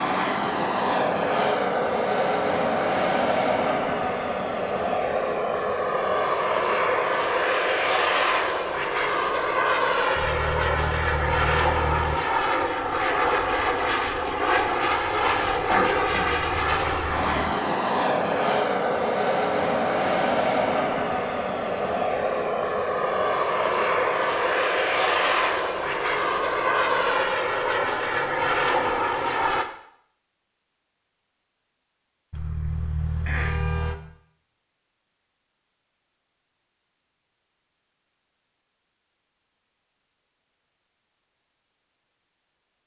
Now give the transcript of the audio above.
(no speech)